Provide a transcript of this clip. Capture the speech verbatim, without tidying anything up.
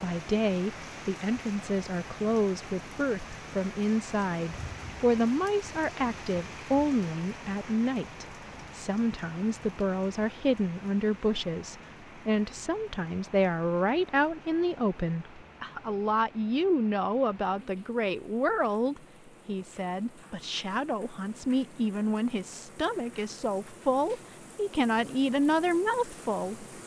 By day, the entrances are closed with earth from inside, for the mice are active only at night. Sometimes the burrows are hidden under bushes, and sometimes they are right out in the open. "A lot you know about the great world," he said, "but Shadow hunts me even when his stomach is so full he cannot eat another mouthful."